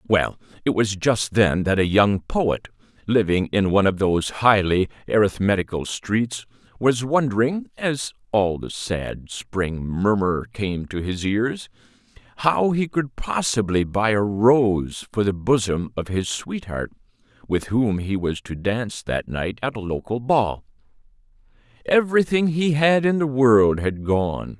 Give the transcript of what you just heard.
Well, it was just then that a young poet, living in one of those highly arithmetical streets, was wondering, as all the sad spring murmur came to his ears, how he could possibly buy a rose for the bosom of his sweetheart, with whom he was to dance that night at a local ball. Everything he had in the world had gone,